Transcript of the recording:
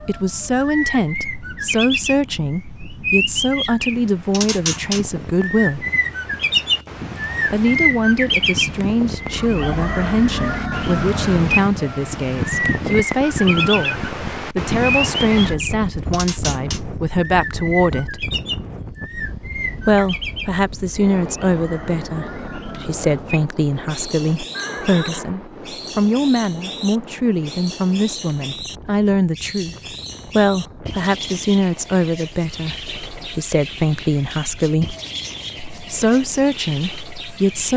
It was so intent, so searching, yet so utterly devoid of a trace of goodwill. Alida wondered at the strange chill of apprehension with which he encountered this gaze. He was facing the door. The terrible stranger sat at one side, with her back toward it. "Well, perhaps the sooner it's over the better," she said faintly and huskily. "Ferguson, from your manner, more truly than from this woman, I learned the truth." "Well, perhaps the sooner it's over the better," he said faintly and huskily. So searching, yet so